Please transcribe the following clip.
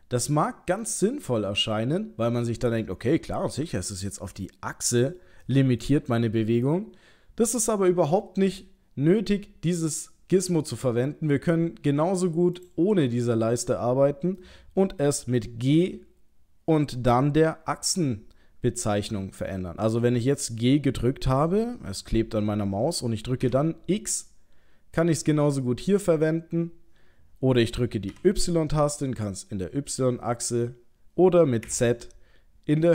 Das mag ganz sinnvoll erscheinen, weil man sich dann denkt, okay, klar, sicher, es ist jetzt auf die Achse limitiert, meine Bewegung. Das ist aber überhaupt nicht nötig, dieses Gizmo zu verwenden. Wir können genauso gut ohne diese Leiste arbeiten und es mit G und dann der Achsenbezeichnung verändern. Also wenn ich jetzt G gedrückt habe, es klebt an meiner Maus und ich drücke dann X, kann ich es genauso gut hier verwenden. Oder ich drücke die Y-Taste und kann es in der Y-Achse oder mit Z in der